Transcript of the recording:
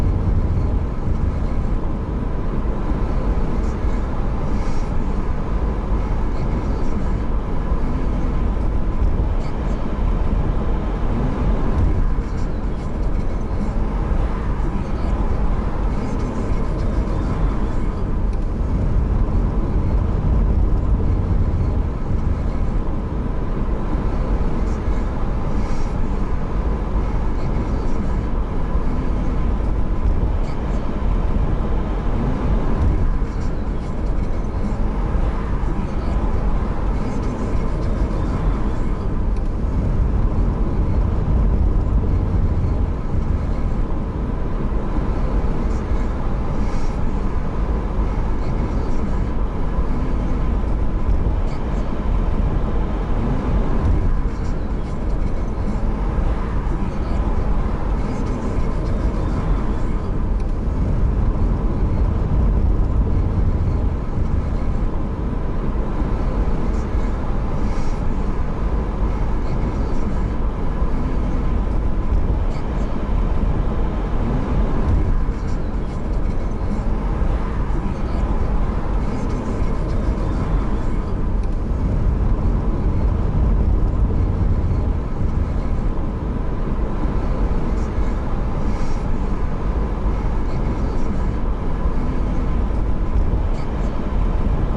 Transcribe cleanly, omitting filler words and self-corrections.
(no speech)